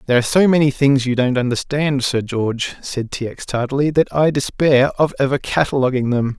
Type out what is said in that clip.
"There are so many things you don't understand, Sir George," said T. X. tardily, "that I despair of ever cataloguing them.